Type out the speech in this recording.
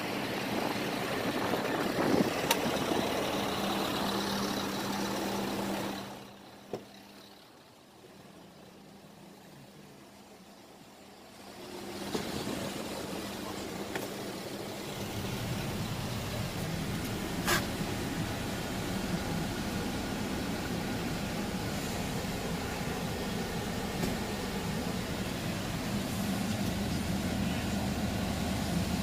(no speech)